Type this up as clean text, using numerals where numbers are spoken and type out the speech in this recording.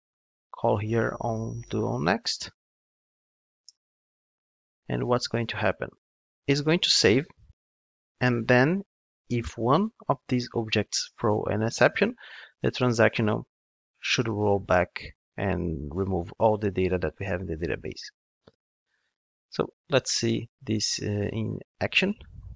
call here on next. And what's going to happen? It's going to save, and then if one of these objects throw an exception, the transaction should roll back and remove all the data that we have in the database. So let's see this in action.